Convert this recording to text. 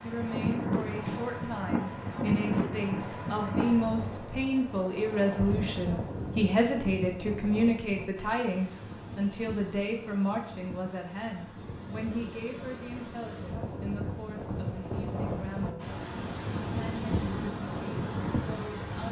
remain for a short time in a state of the most painful irresolution. He hesitated to communicate the tidings until the day for marching was at hand, when he gave her the intelligence in the course of an evening ramble. D'Artagnan, with his face exposed